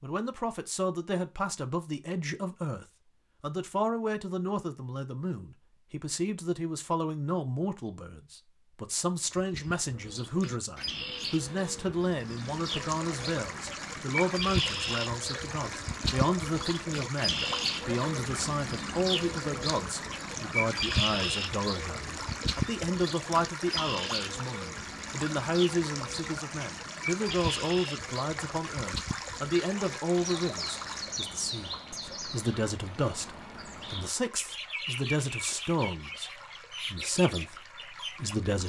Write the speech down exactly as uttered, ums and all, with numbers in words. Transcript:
But when the prophet saw that they had passed above the edge of earth, and that far away to the north of them lay the moon, he perceived that he was following no mortal birds, but some strange messengers of Hudrazai, whose nest had lain in one of Pegana's vales, below the mountains whereon sit the gods, beyond the thinking of men, beyond the sight of all the other gods who guard the eyes of Dorodan. At the end of the flight of the arrow there is Munin, and in the houses and the cities of men, thither goes all that glides upon earth, and the end of all the rivers is the sea, is the desert of dust, and the sixth is the desert of stones, and the seventh is the desert